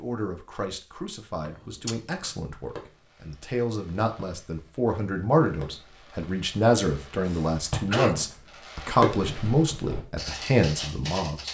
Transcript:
Order of Christ Crucified was doing excellent work, and the tales of not less than 400 martyrdoms had reached Nazareth during the last 2 months, accomplished mostly at the hands of the mobs.